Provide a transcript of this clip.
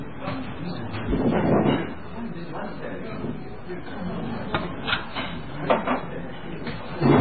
(no speech)